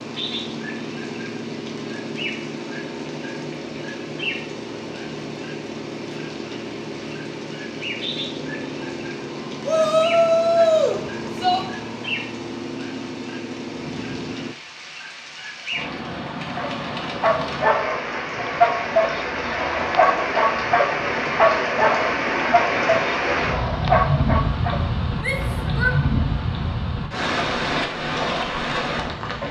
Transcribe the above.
(no speech)